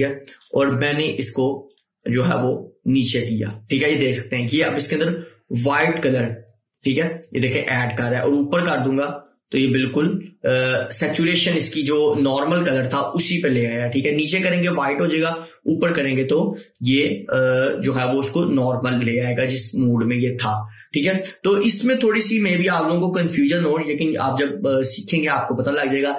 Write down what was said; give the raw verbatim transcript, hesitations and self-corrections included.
है, और मैंने इसको जो है वो नीचे किया, ठीक है। ये देख सकते हैं कि अब इसके अंदर व्हाइट कलर, ठीक है, ये देखें ऐड कर रहा है, और ऊपर कर दूंगा तो ये बिल्कुल सैचुरेशन इसकी जो नॉर्मल कलर था उसी पे ले आया, ठीक है। नीचे करेंगे व्हाइट हो जाएगा, ऊपर करेंगे तो ये आ, जो है वो उसको नॉर्मल ले आएगा जिस मूड में ये था, ठीक है। तो इसमें थोड़ी सी मे भी आप लोगों को कंफ्यूजन हो, लेकिन आप जब सीखेंगे आपको पता लग जाएगा